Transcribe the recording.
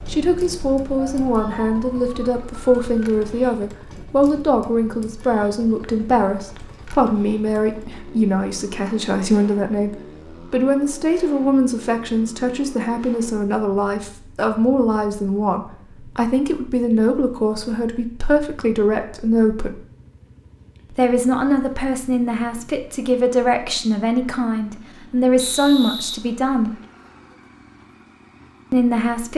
She took his forepaws in one hand and lifted up the forefinger of the other, while the dog wrinkled his brows and looked embarrassed. "Pardon me, Mary," you know I used to catechize you under that name, "but when the state of a woman's affections touches the happiness of another life, of more lives than one, I think it would be the nobler course for her to be perfectly direct and open." "There is not another person in the house fit to give a direction of any kind, and there is so much to be done.